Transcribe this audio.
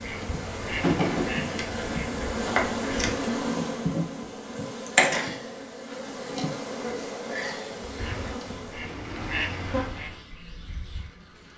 (no speech)